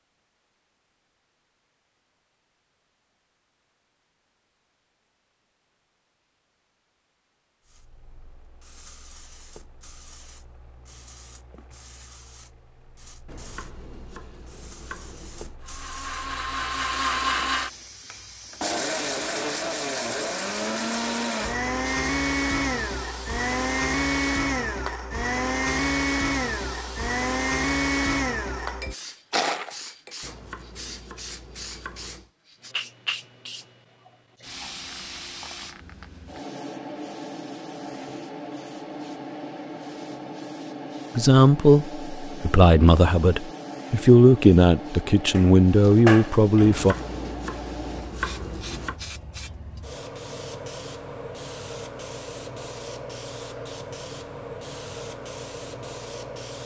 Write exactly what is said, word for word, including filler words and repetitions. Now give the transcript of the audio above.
Example, replied Mother Hubbard. If you're looking at the kitchen window, you'll probably find...